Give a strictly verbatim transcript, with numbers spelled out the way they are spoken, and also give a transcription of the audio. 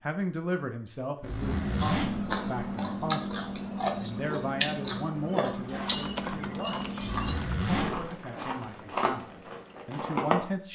having delivered himself of his promise back to the consul, and thereby added one more to get straight to his wife, where the captain might be found, and to one tenth